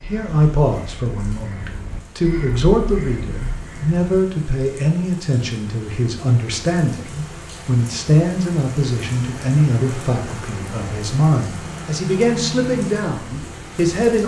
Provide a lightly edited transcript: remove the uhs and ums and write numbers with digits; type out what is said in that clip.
Here I pause for one moment to exhort the reader never to pay any attention to his understanding when it stands in opposition to any other faculty of his mind. As he began slipping down, his head in